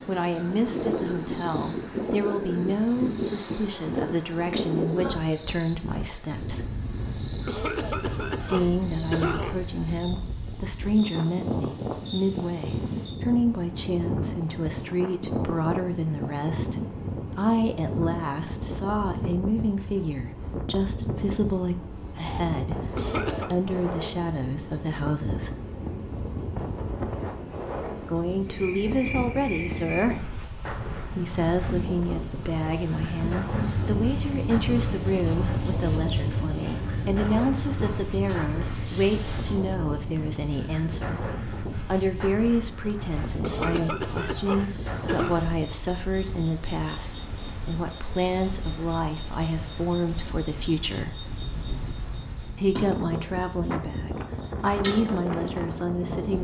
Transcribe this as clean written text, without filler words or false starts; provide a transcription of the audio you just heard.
When I am missed at the hotel, there will be no suspicion of the direction in which I have turned my steps. Seeing that I was approaching him, the stranger met me midway. Turning by chance into a street broader than the rest, I at last saw a moving figure just visible ahead under the shadows of the houses. "Going to leave us already, sir?" he says, looking at the bag in my hand. The waiter enters the room with a letter for me and announces that the bearer waits to know if there is any answer. Under various pretenses, I am questioned about what I have suffered in the past and what plans of life I have formed for the future. Take up my traveling bag. I leave my letters on the sitting